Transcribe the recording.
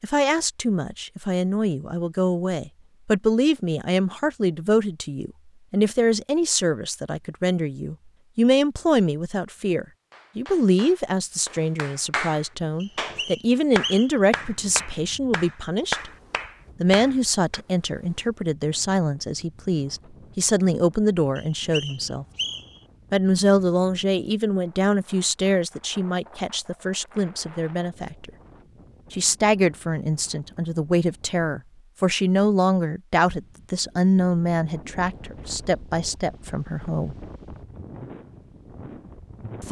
If I ask too much, if I annoy you, I will go away. But believe me, I am heartily devoted to you, and if there is any service that I could render you, you may employ me without fear." "You believe," asked the stranger in a surprised tone, "that even an indirect participation will be punished?" The man who sought to enter interpreted their silence as he pleased. He suddenly opened the door and showed himself. Mademoiselle de Langeais even went down a few stairs that she might catch the first glimpse of their benefactor. She staggered for an instant under the weight of terror, for she no longer doubted that this unknown man had tracked her step by step from her home.